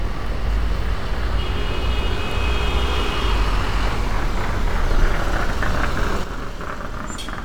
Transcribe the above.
(no speech)